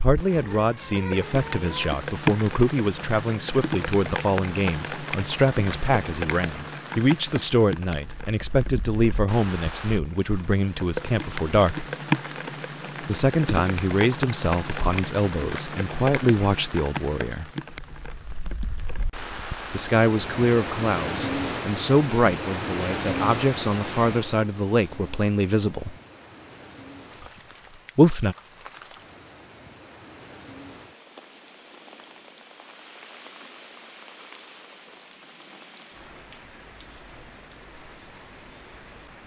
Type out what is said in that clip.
Hardly had Rod seen the effect of his shot before Mukubi was traveling swiftly toward the fallen game, unstrapping his pack as he ran. He reached the store at night and expected to leave for home the next noon, which would bring him to his camp before dark. The second time, he raised himself upon his elbows and quietly watched the old warrior. The sky was clear of clouds, and so bright was the light that objects on the farther side of the lake were plainly visible. Wolfna.